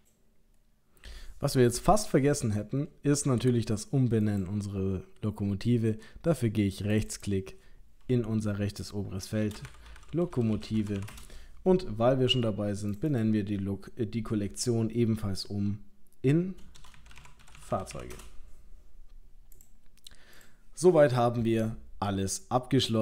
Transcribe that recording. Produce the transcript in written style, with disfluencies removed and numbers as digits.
Was wir jetzt fast vergessen hätten, ist natürlich das Umbenennen unserer Lokomotive. Dafür gehe ich Rechtsklick in unser rechtes oberes Feld, Lokomotive. Und weil wir schon dabei sind, benennen wir die Kollektion ebenfalls um in Fahrzeuge. Soweit haben wir alles abgeschlossen.